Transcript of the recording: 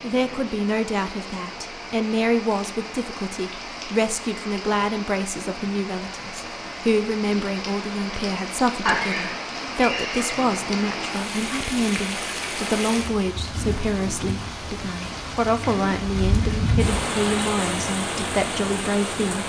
There could be no doubt of that, and Mary was, with difficulty, rescued from the glad embraces of her new relatives, who, remembering all the young pair had suffered together, felt that this was the natural and happy ending of the long voyage so perilously begun. Got off all right in the end and headed for your mines and did that jolly brave thing.